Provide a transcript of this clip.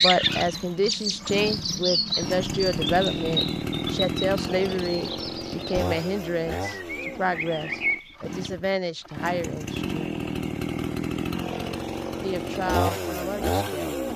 But as conditions changed with industrial development, chattel slavery became a hindrance to progress, a disadvantage to higher industry. of trial on a larger scale.